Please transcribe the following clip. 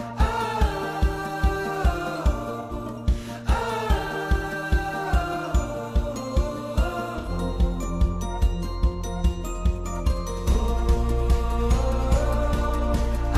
(no speech)